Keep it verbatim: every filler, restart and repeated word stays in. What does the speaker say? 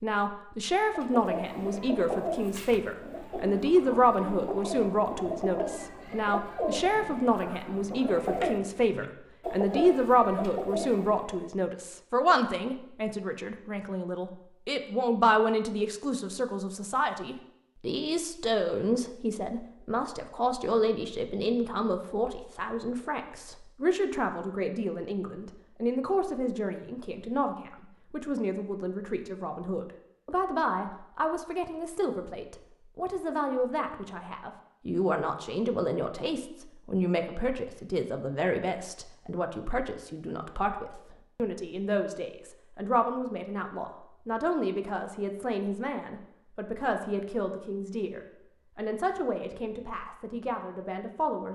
Now, the Sheriff of Nottingham was eager for the king's favour, and the deeds of Robin Hood were soon brought to his notice. Now, the Sheriff of Nottingham was eager for the king's favour, and the deeds of Robin Hood were soon brought to his notice. For one thing, answered Richard, rankling a little, it won't buy one into the exclusive circles of society. These stones, he said, must have cost your ladyship an income of forty thousand francs. Richard travelled a great deal in England, and in the course of his journeying came to Nottingham, which was near the woodland retreat of Robin Hood. By the by, I was forgetting the silver plate. What is the value of that which I have? You are not changeable in your tastes. When you make a purchase, it is of the very best, and what you purchase you do not part with. Unity in those days, and Robin was made an outlaw, not only because he had slain his man, but because he had killed the king's deer. And in such a way it came to pass that he gathered a band of followers